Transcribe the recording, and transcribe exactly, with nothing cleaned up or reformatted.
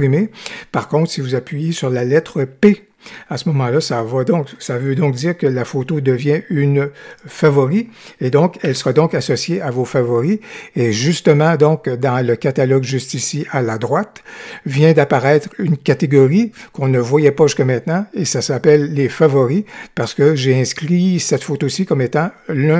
imprimer. Par contre, si vous appuyez sur la lettre P, à ce moment-là, ça va donc, ça veut donc dire que la photo devient une favori et donc elle sera donc associée à vos favoris. Et justement, donc, dans le catalogue juste ici à la droite, vient d'apparaître une catégorie qu'on ne voyait pas jusqu'à maintenant et ça s'appelle les favoris parce que j'ai inscrit cette photo-ci comme étant l'un